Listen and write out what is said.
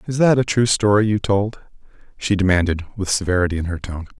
"Is that a true story you told?" she demanded with severity in her tone.